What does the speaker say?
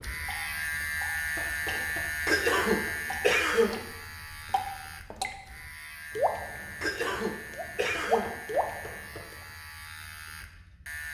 (no speech)